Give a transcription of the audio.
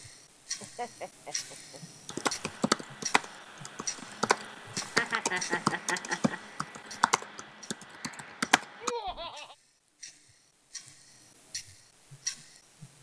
(no speech)